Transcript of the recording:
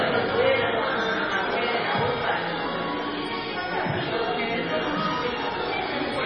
(no speech)